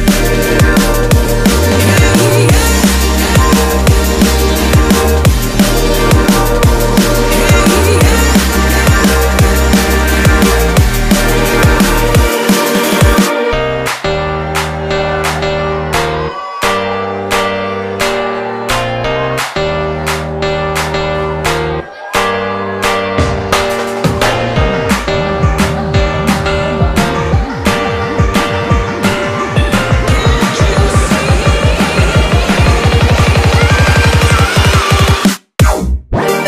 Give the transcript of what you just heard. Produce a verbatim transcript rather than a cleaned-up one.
(no speech)